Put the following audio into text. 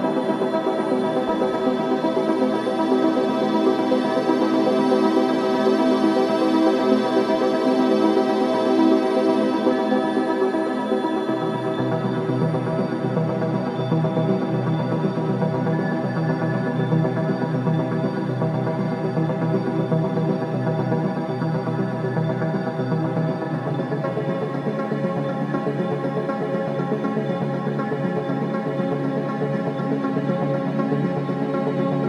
(no speech)